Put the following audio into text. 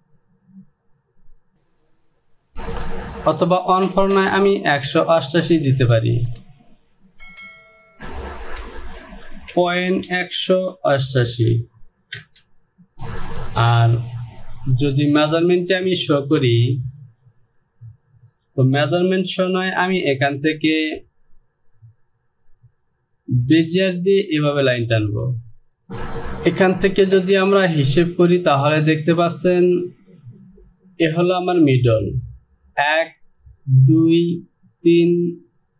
অথবা 149 আমি 188 দিতে পারি 0.188 আর যদি মেজারমেন্টে আমি শো করি তো মেজারমেন্ট শো নয় আমি এখান থেকে বেজিয়ার দিয়ে এভাবে লাইন টানবো এখান থেকে যদি আমরা হিসাব করি তাহলে দেখতে পাচ্ছেন এ হলো আমার মিডল 1 2